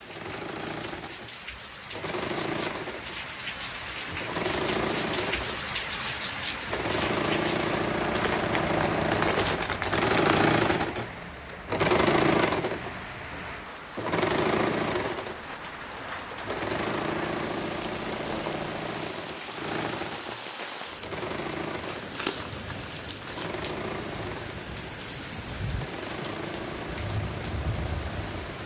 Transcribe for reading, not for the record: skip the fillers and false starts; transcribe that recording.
(no speech)